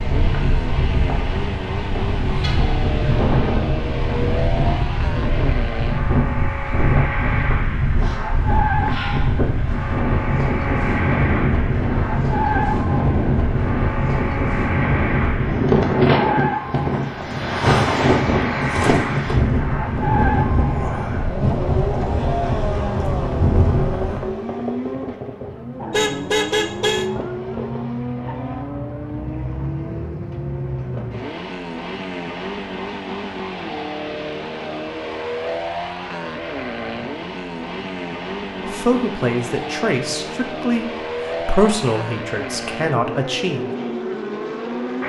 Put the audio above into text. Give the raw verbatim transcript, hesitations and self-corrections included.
Photoplays that trace strictly personal hatreds cannot achieve.